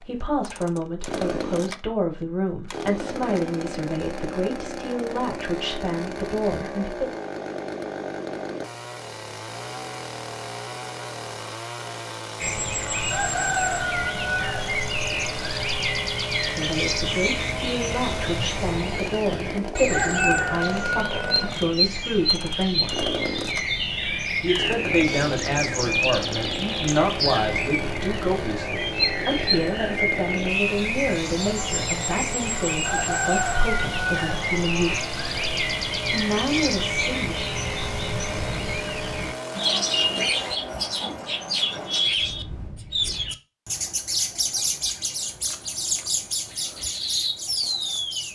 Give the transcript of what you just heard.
He paused for a moment before the closed door of the room, and smilingly surveyed the great steel latch which spanned the door and fit. The great steel latch which spanned the door and fitted into an iron socket securely screwed to the framework. He had spent the day down at Asbury Park, and had eaten not wisely, but too copiously. And here let us examine a little nearer the nature of that influence which is thus potent against human youth. A man with a sin.